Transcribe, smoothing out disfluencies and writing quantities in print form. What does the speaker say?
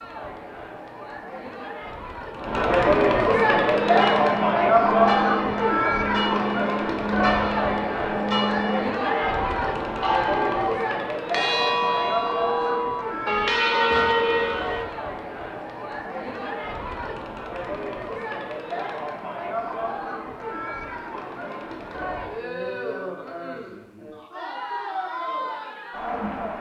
(no speech)